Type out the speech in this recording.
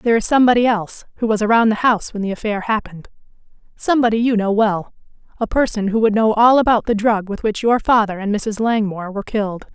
There is somebody else who was around the house when the affair happened. Somebody you know well. A person who would know all about the drug with which your father and Mrs. Langmore were killed.